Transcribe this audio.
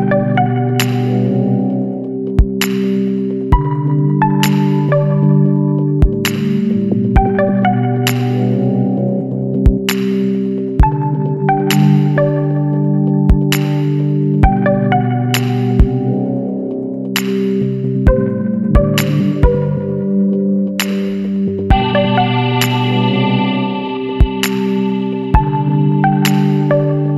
(no speech)